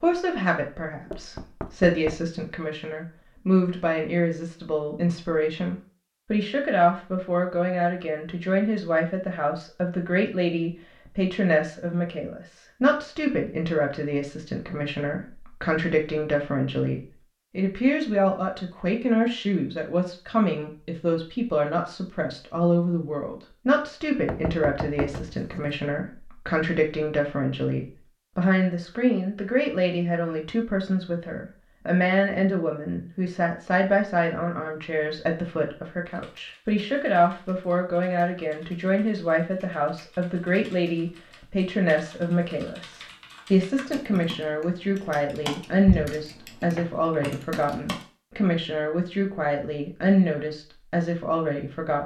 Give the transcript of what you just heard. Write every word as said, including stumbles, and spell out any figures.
"Force of habit, perhaps," said the Assistant Commissioner, moved by an irresistible inspiration. But he shook it off before going out again to join his wife at the house of the great lady patroness of Michaelis. "Not stupid," interrupted the Assistant Commissioner, contradicting deferentially. "It appears we all ought to quake in our shoes at what's coming if those people are not suppressed all over the world." "Not stupid," interrupted the Assistant Commissioner, contradicting deferentially. Behind the screen the great lady had only two persons with her, a man and a woman, who sat side by side on armchairs at the foot of her couch. But he shook it off before going out again to join his wife at the house of the great lady patroness of Michaelis. The Assistant Commissioner withdrew quietly, unnoticed, as if already forgotten. Commissioner withdrew quietly, unnoticed, as if already forgotten.